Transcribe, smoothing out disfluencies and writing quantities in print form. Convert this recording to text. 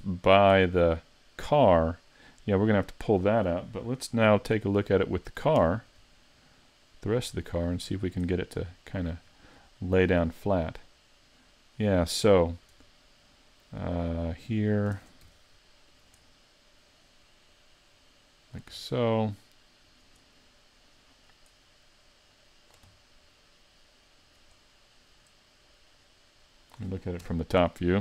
by the car. Yeah, we're going to have to pull that out. But let's now take a look at it with the car, the rest of the car, and see if we can get it to kind of lay down flat. Yeah, so here, like so. Look at it from the top view.